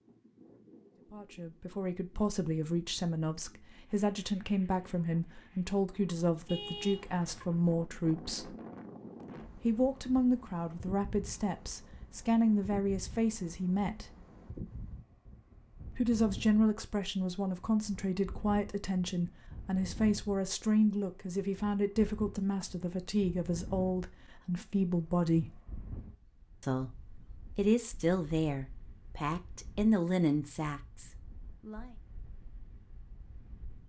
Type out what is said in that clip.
Departure before he could possibly have reached Semenovsk, his adjutant came back from him and told Kutuzov that the Duke asked for more troops. He walked among the crowd with rapid steps, scanning the various faces he met. Kutuzov's general expression was one of concentrated, quiet attention, and his face wore a strained look as if he found it difficult to master the fatigue of his old and feeble body. So, it is still there, packed in the linen sacks.